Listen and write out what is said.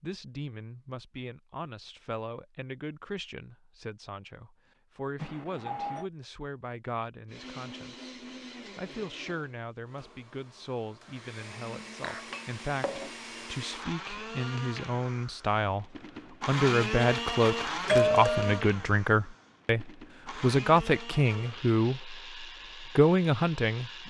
"This demon must be an honest fellow and a good Christian," said Sancho, "for if he wasn't he wouldn't swear by God and his conscience. I feel sure now there must be good souls even in hell itself. In fact, to speak in his own style, under a bad cloak there's often a good drinker." Was a Gothic king who, going a-hunting,